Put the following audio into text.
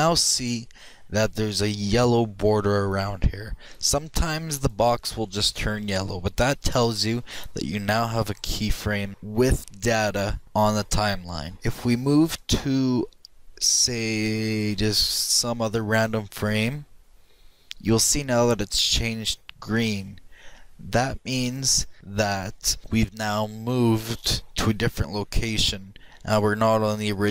now see that there's a yellow border around here. Sometimes the box will just turn yellow, but that tells you that you now have a keyframe with data on the timeline. If we move to, say, just some other random frame, you'll see now that it's changed green. That means that we've now moved to a different location. We're not on the original